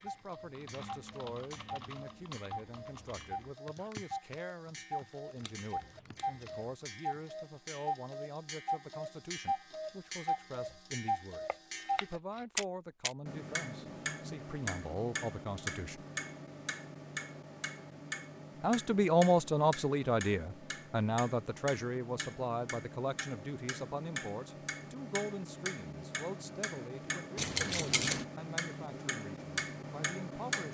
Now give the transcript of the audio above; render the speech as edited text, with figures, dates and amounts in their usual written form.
This property, thus destroyed, had been accumulated and constructed with laborious care and skillful ingenuity in the course of years to fulfill one of the objects of the Constitution, which was expressed in these words: to provide for the common defense. See Preamble of the Constitution. As to be almost an obsolete idea, and now that the Treasury was supplied by the collection of duties upon imports, 2 golden streams flowed steadily to enrich the northern and manufacturing regions by the impoverished